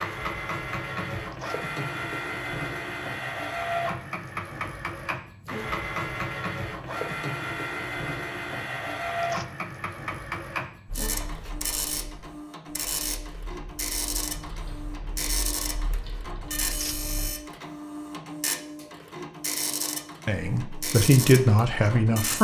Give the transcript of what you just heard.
That he did not have enough